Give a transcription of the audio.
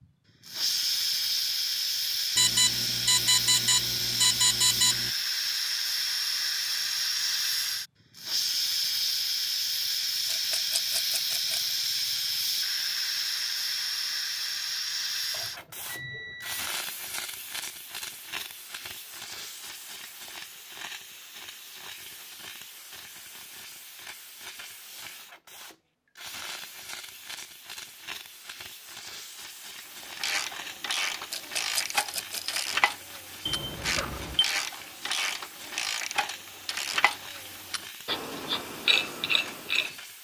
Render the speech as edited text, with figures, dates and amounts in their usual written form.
(no speech)